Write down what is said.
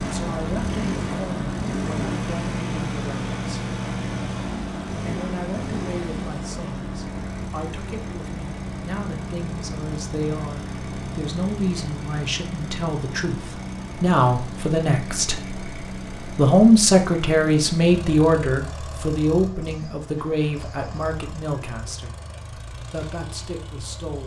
So I went to the phone when I got into the records. And when I went away with my songs, I took it with me. Now that things are as they are, there's no reason why I shouldn't tell the truth. Now for the next. The Home Secretaries made the order for the opening of the grave at Market Milcaster. That stick was stolen.